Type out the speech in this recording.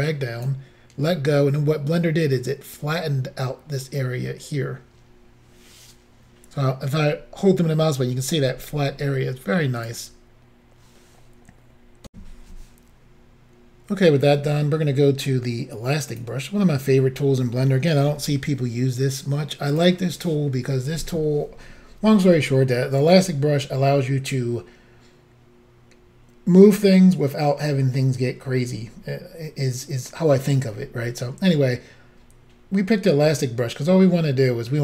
drag down, let go, and then what Blender did is it flattened out this area here. So if I hold them in the mouse button, you can see that flat area. It's very nice. Okay, with that done, we're going to go to the elastic brush, one of my favorite tools in Blender. Again, I don't see people use this much. I like this tool because this tool, long story short, the elastic brush allows you to move things without having things get crazy, is how I think of it, right? So anyway, we picked the elastic brush because all we want to do is we